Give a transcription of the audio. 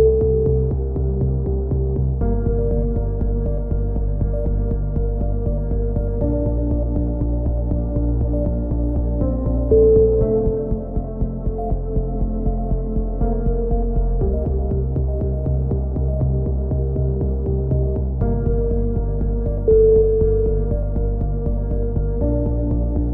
(no speech)